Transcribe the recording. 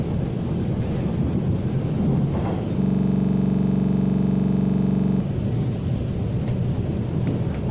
(no speech)